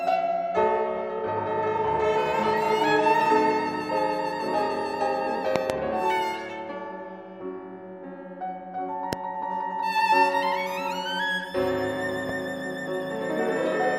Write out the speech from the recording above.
(no speech)